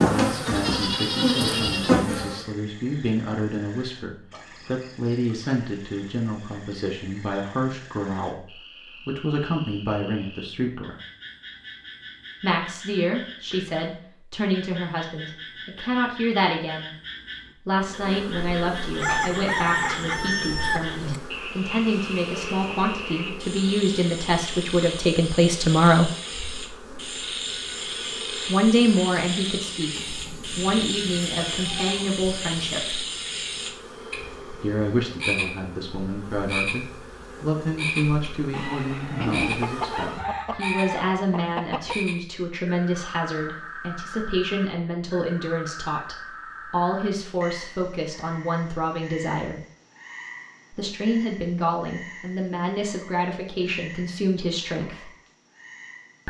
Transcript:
Mrs. Sliderskew being uttered in a whisper, that lady assented to the general proposition by a harsh growl, which was accompanied by a ring at the street door. "Max, dear," she said, turning to her husband, "I cannot hear that again. Last night, when I left you, I went back to the peat experiment, intending to make a small quantity to be used in the test which would have taken place tomorrow." One day more and he could speak. One evening of companionable friendship. "Dear, I wish the devil had this woman," cried Arthur. "Love him too much to eat more than he can help at his expense." He was as a man attuned to a tremendous hazard, anticipation and mental endurance taut, all his force focused on one throbbing desire. The strain had been galling, and the madness of gratification consumed his strength.